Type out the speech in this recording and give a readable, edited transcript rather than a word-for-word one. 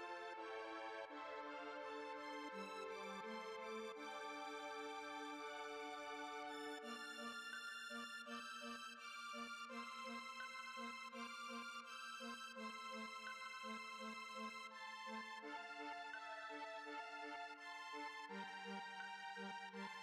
(no speech)